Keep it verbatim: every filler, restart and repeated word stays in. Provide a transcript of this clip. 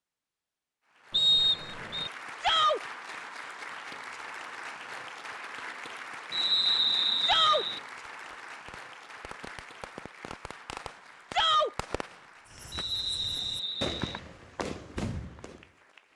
(no speech)